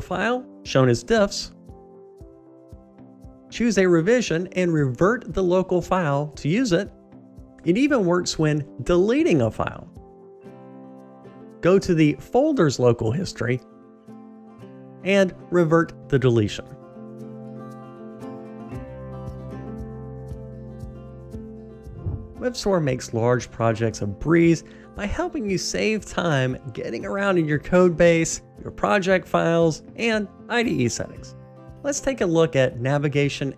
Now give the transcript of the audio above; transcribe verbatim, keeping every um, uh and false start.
file, shown as diffs, choose a revision and revert the local file to use it. It even works when deleting a file. Go to the folder's local history and revert the deletion. WebStorm makes large projects a breeze by helping you save time getting around in your code base, your project files, and I D E settings. Let's take a look at navigation